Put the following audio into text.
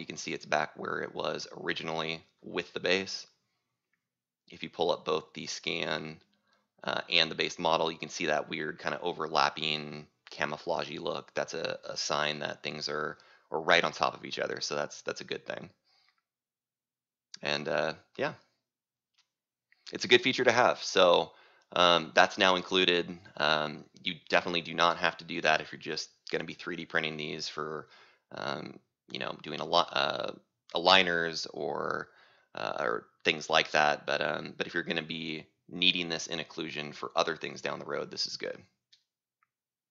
you can see it's back where it was originally with the base. If you pull up both the scan and the base model, you can see that weird kind of overlapping camouflagey look. That's a sign that things are right on top of each other, so that's a good thing. And yeah, it's a good feature to have. So that's now included. You definitely do not have to do that if you're just going to be 3D printing these for you know, doing aligners or things like that. But if you're going to be needing this in occlusion for other things down the road, this is good.